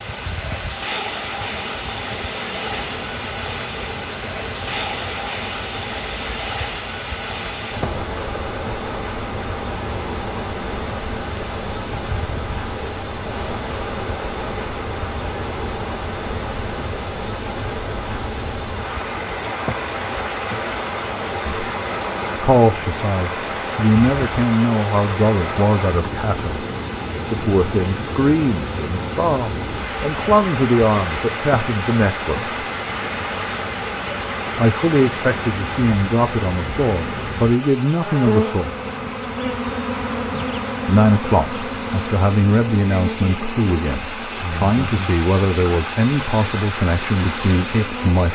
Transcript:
Kolsch aside, you never can know how dull it was at her passing. The poor thing screamed and sobbed and clung to the arms that fastened the necklace. I fully expected to see him drop it on the floor, but he did nothing of the sort. 9 o'clock, after having read the announcement through again, trying to see whether there was any possible connection between it and my